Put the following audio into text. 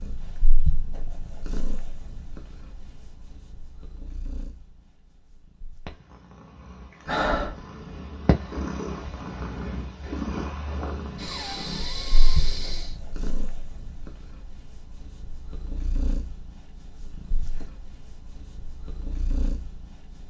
(no speech)